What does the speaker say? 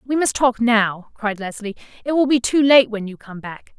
"We must talk now," cried Leslie. "It will be too late when you come back."